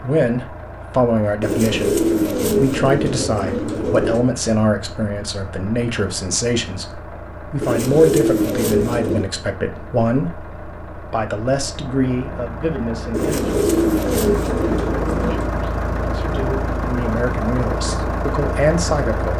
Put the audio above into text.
When, following our definition, we try to decide what elements in our experience are of the nature of sensations, we find more difficulty than might have been expected. 1. By the less degree of vividness and images. In the American realists, typical and psychical,